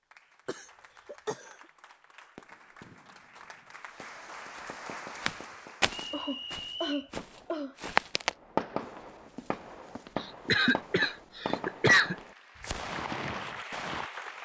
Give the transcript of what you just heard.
(no speech)